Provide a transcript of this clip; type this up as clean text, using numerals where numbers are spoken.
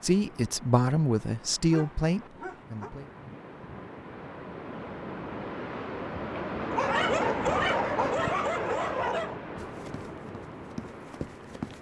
See, it's bottom with a steel plate. And the plate.